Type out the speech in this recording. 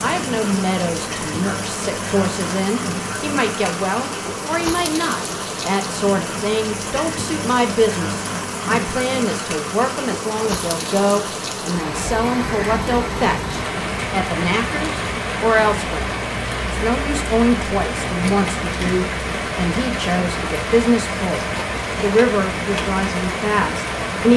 I have no Meadows to nurse sick horses in. He might get well, or he might not. That sort of thing don't suit my business. My plan is to work them as long as they'll go, and then sell them for what they'll fetch, at the knackers or elsewhere. It's no use going twice when once we do, and he chose to get business forward. The river was rising fast.